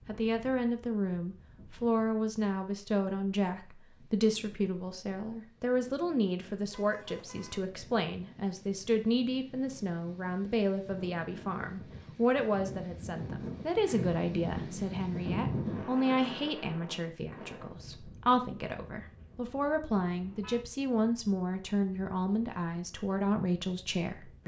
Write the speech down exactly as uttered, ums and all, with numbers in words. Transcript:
At the other end of the room Flora was now bestowed on Jack, the disreputable sailor. There was little need for the swart gipsies to explain, as they stood knee deep in the snow round the bailiff of the Abbey Farm, what it was that had sent them. "That is a good idea," said Henriette, "only I hate amateur theatricals. I'll think it over." Before replying, the gypsy once more turned her almond eyes toward Aunt Rachel's chair.